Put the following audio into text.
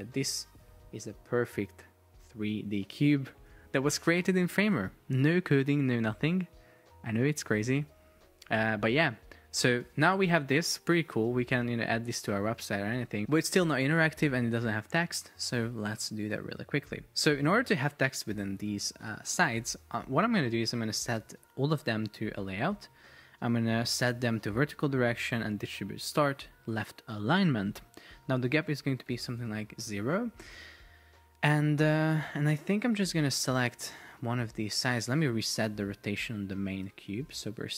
This is a perfect 3D cube that was created in Framer. No coding, no nothing. I know it's crazy. But yeah, so now we have this, pretty cool. We can, you know, add this to our website or anything, but it's still not interactive and it doesn't have text. So let's do that really quickly. So in order to have text within these sites, what I'm going to do is I'm going to set all of them to a layout. I'm going to set them to vertical direction and distribute start, left alignment. Now the gap is going to be something like 0. And I think I'm just going to select one of these sides. Let me reset the rotation on the main cube. So we're